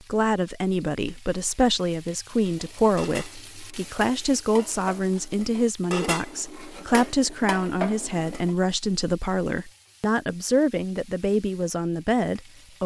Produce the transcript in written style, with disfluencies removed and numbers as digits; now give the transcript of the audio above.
Glad of anybody, but especially of his queen, to quarrel with, he clashed his gold sovereigns into his money box, clapped his crown on his head, and rushed into the parlor. Not observing that the baby was on the bed,